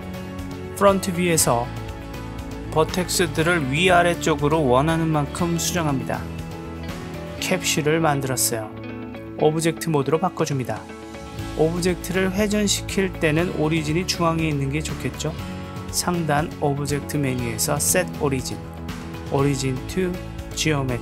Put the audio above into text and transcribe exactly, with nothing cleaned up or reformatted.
프론트 뷰에서 버텍스들을 위아래쪽으로 원하는 만큼 수정합니다. 캡슐을 만들었어요. 오브젝트 모드로 바꿔줍니다. 오브젝트를 회전시킬 때는 오리진이 중앙에 있는 게 좋겠죠? 상단 오브젝트 메뉴에서 Set Origin, Origin to Geometry